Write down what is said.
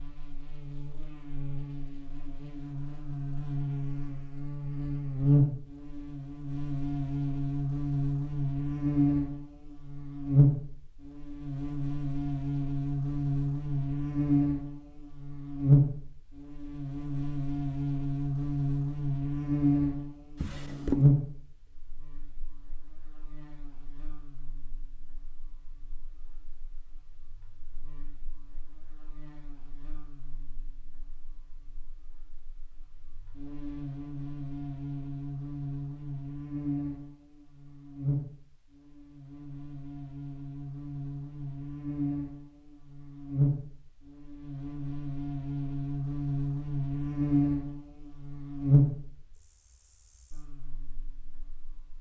(no speech)